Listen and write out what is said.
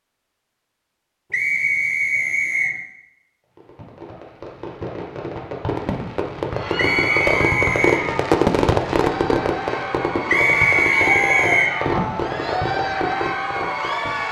(no speech)